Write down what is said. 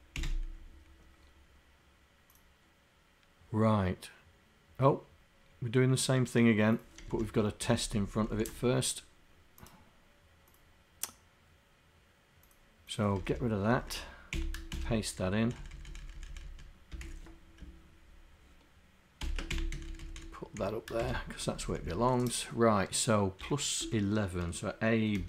Right. Oh, we're doing the same thing again, but we've got a test in front of it first. So get rid of that, paste that in, put that up there because that's where it belongs. Right, so plus 11, so A,